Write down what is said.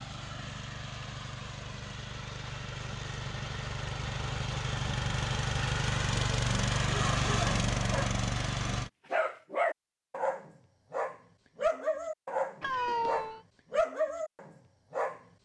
(no speech)